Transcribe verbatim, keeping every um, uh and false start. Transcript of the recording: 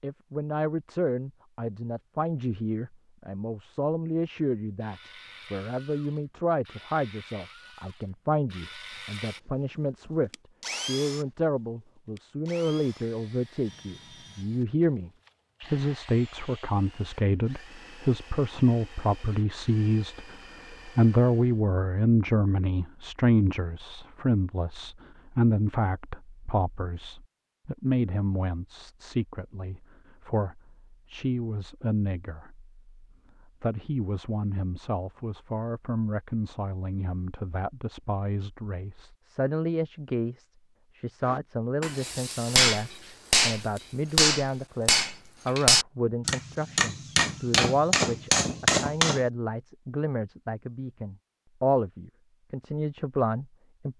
If when I return I do not find you here, I most solemnly assure you that, wherever you may try to hide yourself, I can find you, and that punishment swift, sure and terrible, will sooner or later overtake you. Do you hear me? His estates were confiscated, his personal property seized, and there we were in Germany, strangers, friendless, and in fact, paupers. It made him wince secretly, for she was a nigger. That he was one himself was far from reconciling him to that despised race. Suddenly as she gazed, she saw at some little distance on her left, and about midway down the cliff, a rough wooden construction, through the wall of which a tiny red light glimmered like a beacon. All of you, continued Chauvelin,